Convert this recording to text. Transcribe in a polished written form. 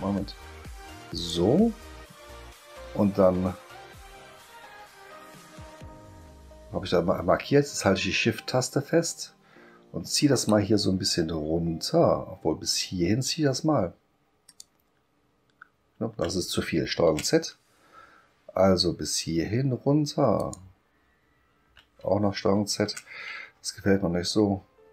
Moment. So. Und dann habe ich da markiert. Jetzt halte ich die Shift-Taste fest und ziehe das mal hier so ein bisschen runter. Obwohl bis hierhin ziehe ich das mal. Ja, das ist zu viel. STRG Z. Also bis hierhin runter. Auch noch STRG Z. Das gefällt mir nicht so.